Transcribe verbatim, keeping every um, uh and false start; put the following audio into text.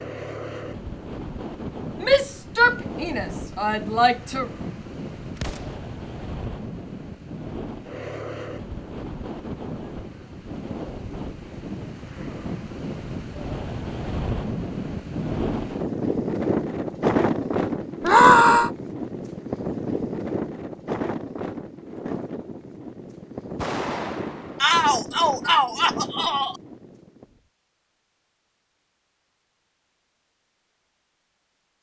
Mister Penis, I'd like to... Ow! Ow! Ow! Ow!